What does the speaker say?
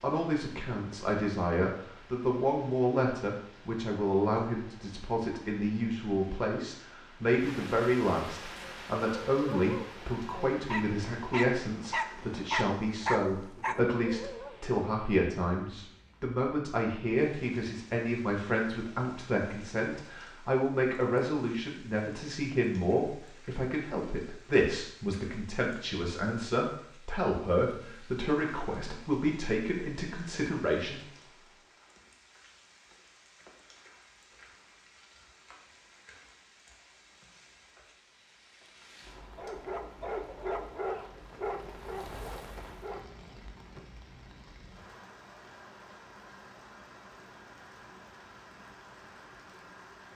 On all these accounts I desire that the one more letter, which I will allow him to deposit in the usual place, may be the very last, and that only to acquaint me with his acquiescence that it shall be so, at least till happier times. The moment I hear he visits any of my friends without their consent, I will make a resolution never to see him more, if I can help it. This was the contemptuous answer. Tell her that her request will be taken into consideration.